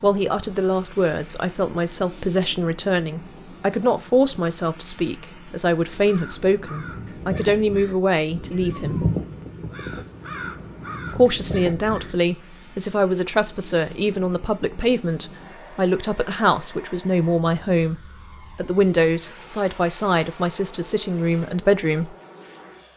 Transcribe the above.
While he uttered the last words, I felt my self-possession returning. I could not force myself to speak, as I would fain have spoken. I could only move away, to leave him. Cautiously and doubtfully, as if I was a trespasser even on the public pavement, I looked up at the house which was no more my home; at the windows, side by side, of my sister's sitting room and bedroom.